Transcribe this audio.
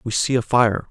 we see a fire.